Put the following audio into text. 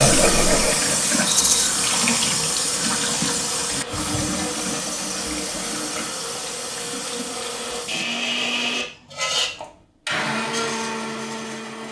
(no speech)